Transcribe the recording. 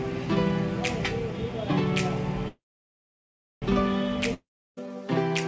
(no speech)